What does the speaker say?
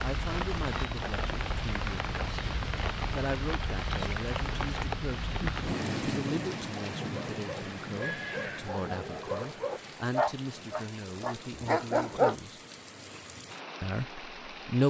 I found in my book of lectures 20 years ago that I wrote back there alleging to Mr. Cruikshank to deliver to Messrs. Biddulph & Co., to Lord Abercorn, and to Mr. Greenough with the order enclosed. No